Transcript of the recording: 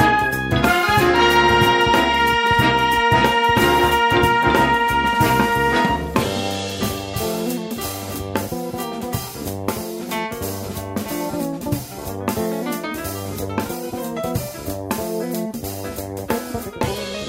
(no speech)